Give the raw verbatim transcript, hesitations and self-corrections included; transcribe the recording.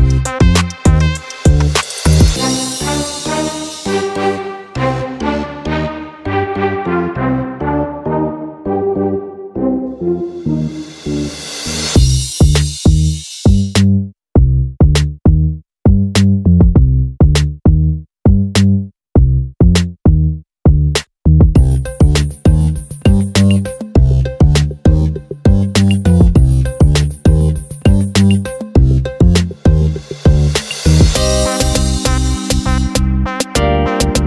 (no speech)